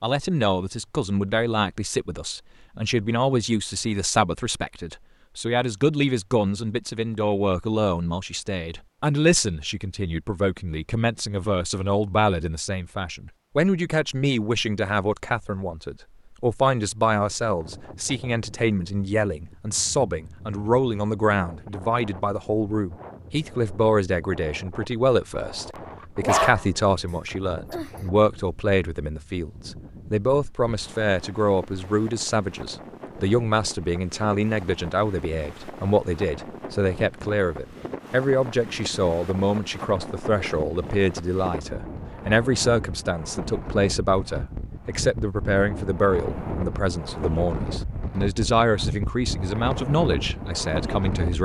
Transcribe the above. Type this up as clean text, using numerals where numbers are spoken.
I let him know that his cousin would very likely sit with us, and she had been always used to see the Sabbath respected, so he had as good leave his guns and bits of indoor work alone while she stayed. "And listen," she continued provokingly, commencing a verse of an old ballad in the same fashion. "When would you catch me wishing to have what Catherine wanted? Or find us by ourselves, seeking entertainment in yelling and sobbing and rolling on the ground, divided by the whole room?" Heathcliff bore his degradation pretty well at first, because Cathy taught him what she learned, and worked or played with him in the fields. They both promised fair to grow up as rude as savages, the young master being entirely negligent how they behaved and what they did, so they kept clear of it. Every object she saw the moment she crossed the threshold appeared to delight her, and every circumstance that took place about her, except the preparing for the burial and the presence of the mourners. "And is desirous of increasing his amount of knowledge," I said, coming to his